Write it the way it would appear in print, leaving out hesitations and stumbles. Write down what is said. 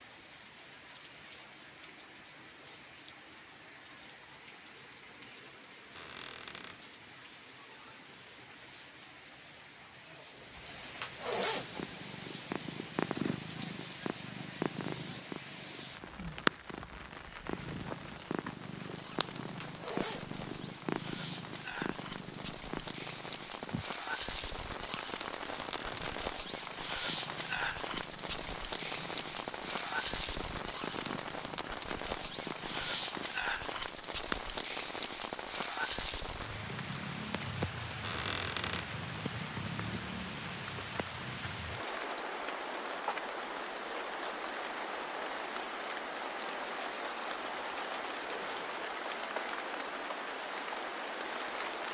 (no speech)